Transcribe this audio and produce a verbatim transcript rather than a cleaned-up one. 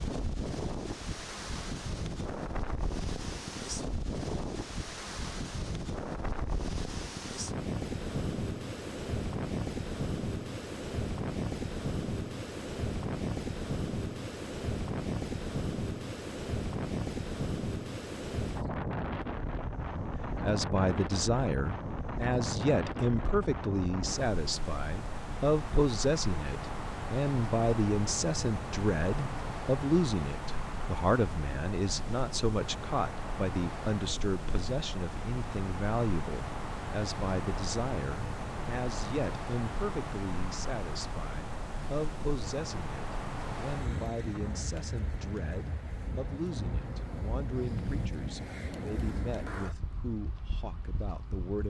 As by the desire, as yet imperfectly satisfied, of possessing it, and by the incessant dread of losing it. The heart of man is not so much caught by the undisturbed possession of anything valuable, as by the desire, as yet imperfectly satisfied, of possessing it, and by the incessant dread of losing it. Wandering preachers may be met with who hawk about the word of